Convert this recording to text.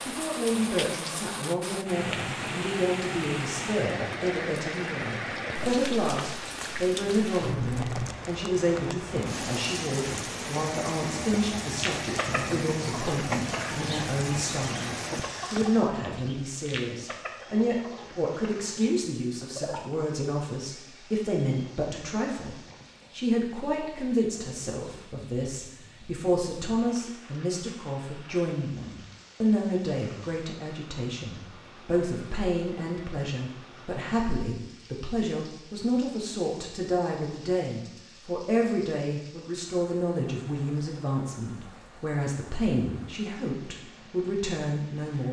thought maybe that rather than you want to be in despair, they were better anyway. But at last, they were in the drawing room, and she was able to think as she would, while her aunts finished the subject of William's appointment in her own style. She would not have him be serious, and yet what could excuse the use of such words in office if they meant but a trifle? She had quite convinced herself of this before Sir Thomas and Mr. Crawford joined them, and known a day of great agitation, both of pain and pleasure, but happily the pleasure was not of the sort to die with the day, for every day would restore the knowledge of William's advancement, whereas the pain, she hoped, would return no more.